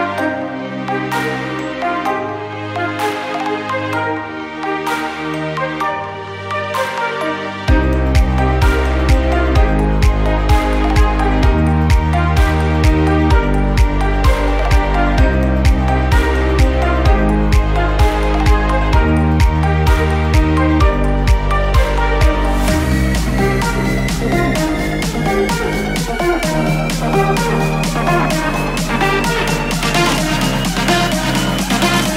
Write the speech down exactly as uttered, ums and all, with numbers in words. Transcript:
(no speech)